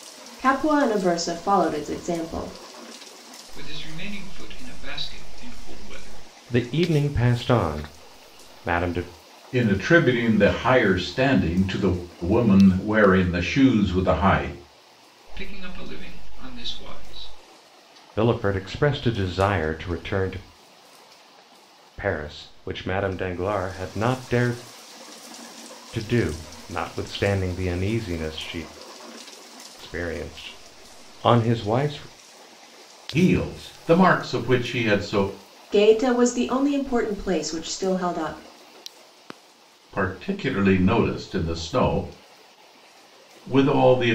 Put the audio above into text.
Capua and Aversa followed its example. With his remaining foot in a basket in cold weather. The evening passed on. Madame de... In attributing the higher standing to the woman wearing the shoes with the high. Picking up a living on this wise. Villefort expressed a desire to return to Paris, which Madame Danglars had not dared to do, notwithstanding the uneasiness she experienced. On his wife's heels, the marks of which he had so... Gaeta was the only important place which still held up. Particularly noticed in the snow, with all the